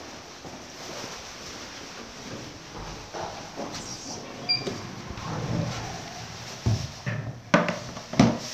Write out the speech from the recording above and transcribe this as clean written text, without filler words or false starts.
(no speech)